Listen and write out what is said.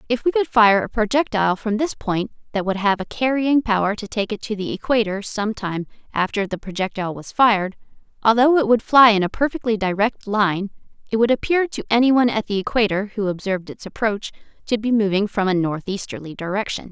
If we could fire a projectile from this point that would have a carrying power to take it to the equator sometime after the projectile was fired, although it would fly in a perfectly direct line, it would appear to anyone at the equator who observed its approach to be moving from a northeasterly direction.